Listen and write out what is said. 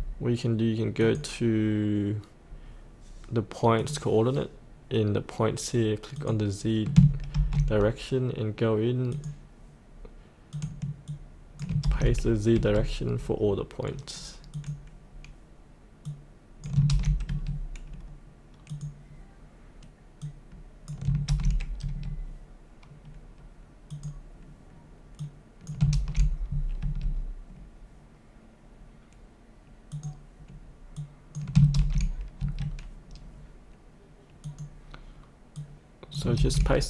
what you can do, you can go to the points coordinate. In the points here, click on the Z direction and go in, paste the Z direction for all the points. So just paste